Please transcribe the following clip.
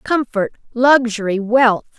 comfort, luxury, wealth.